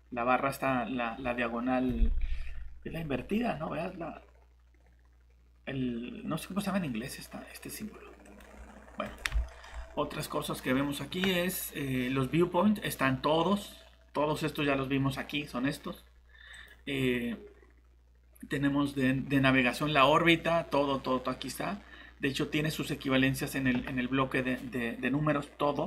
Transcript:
La barra está, la diagonal es la invertida, ¿no? Veas no sé cómo se llama en inglés este símbolo. Bueno, otras cosas que vemos aquí es los viewpoints, están todos estos ya los vimos aquí, son estos. Tenemos de navegación la órbita, todo aquí está. De hecho tiene sus equivalencias en el bloque de números, todo.